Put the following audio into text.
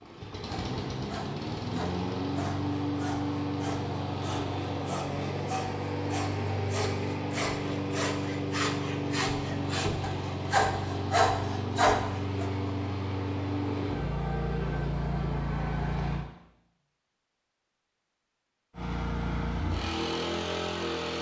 (no speech)